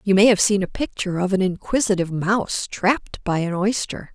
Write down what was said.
You may have seen a picture of an inquisitive mouse trapped by an oyster.